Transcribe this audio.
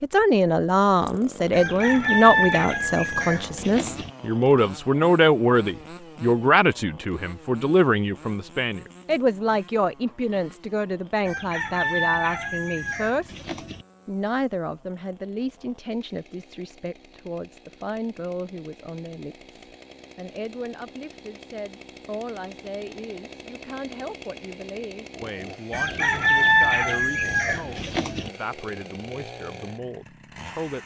"It's only an alarm," said Edwin, not without self-consciousness. "Your motives were no doubt worthy. Your gratitude to him for delivering you from the Spaniard." "It was like your impudence to go to the bank like that without asking me first." Neither of them had the least intention of disrespect towards the fine girl who was on their lips. And Edwin, uplifted, said, "All I say is, you can't help what you believe." Waves launching into the sky, their reeking smoke evaporated the moisture of the mold, hurled it